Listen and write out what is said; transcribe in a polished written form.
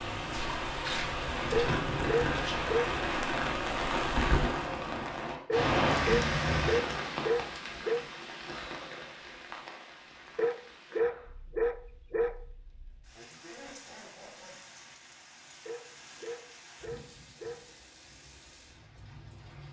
(no speech)